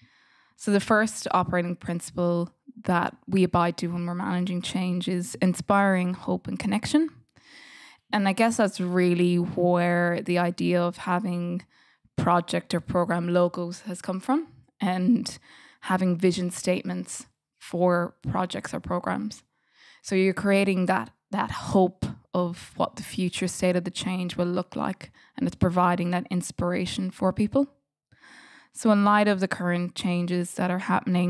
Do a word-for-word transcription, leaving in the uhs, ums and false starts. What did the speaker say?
So the first operating principle that we abide to when we're managing change is inspiring hope and connection. And I guess that's really where the idea of having project or program logos has come from, and having vision statements for projects or programs. So you're creating that that hope of what the future state of the change will look like, and it's providing that inspiration for people. So in light of the current changes that are happening